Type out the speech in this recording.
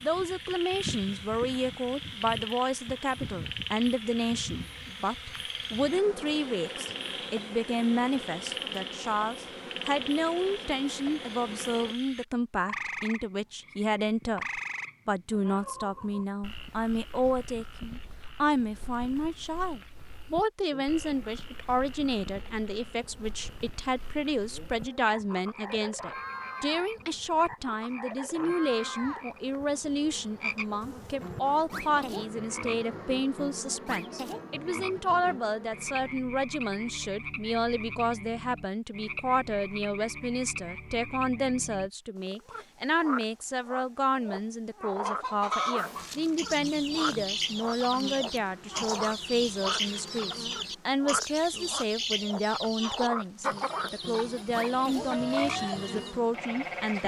Those acclamations were re-echoed by the voice of the capital and of the nation. But within 3 weeks, it became manifest that Charles had no intention of observing the compact into which he had entered. But do not stop me now. I may overtake him. I may find my child. Both the events in which it originated and the effects which it had produced prejudiced men against it. During a short time, the dissimulation or irresolution of Monk kept all parties in a state of painful suspense. It was intolerable that certain regiments should, merely because they happened to be quartered near Westminster, take on themselves to make and unmake several governments in the course of half a year. The independent leaders no longer dared to show their faces in the streets, and were scarcely safe within their own dwellings. The close of their long domination was approaching, and